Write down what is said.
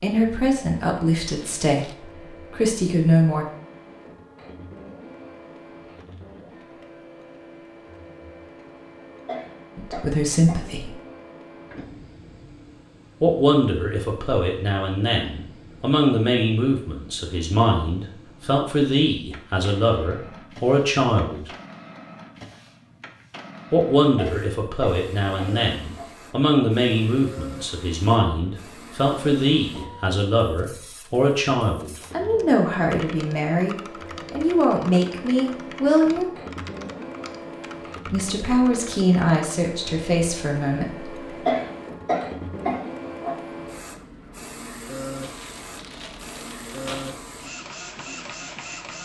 In her present uplifted state, Christy could no more. With her sympathy. What wonder if a poet now and then, among the many movements of his mind, felt for thee as a lover or a child? What wonder if a poet now and then, among the many movements of his mind, felt for thee as a lover or a child? I'm in no hurry to be married, and you won't make me, will you? Mr. Power's keen eye searched her face for a moment.